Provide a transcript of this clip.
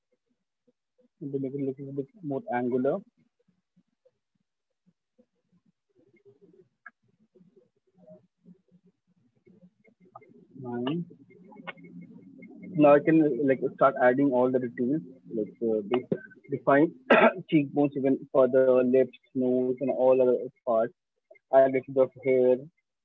Maybe make it look a bit more angular. Nine. Now I can like start adding all the details, like define cheekbones even further, lips, nose, and all other parts. Add a bit of hair,